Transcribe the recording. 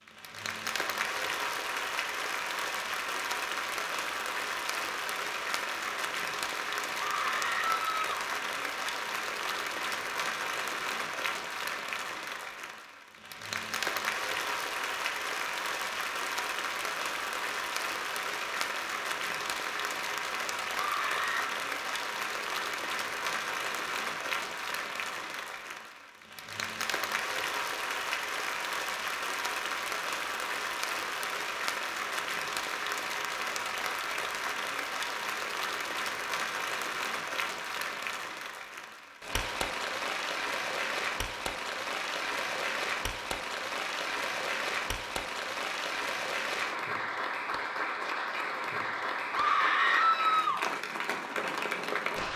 (no speech)